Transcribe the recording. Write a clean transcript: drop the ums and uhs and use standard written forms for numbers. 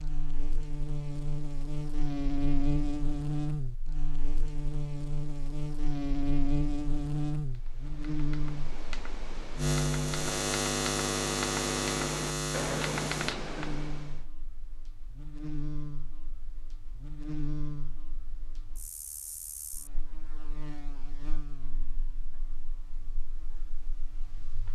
(no speech)